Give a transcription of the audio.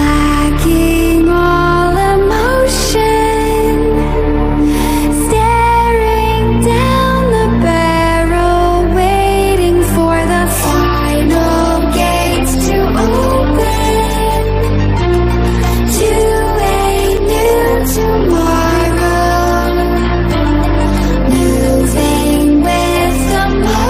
Lacking all emotion, staring down the barrel, waiting for the final gates to open to a new tomorrow. Moving with the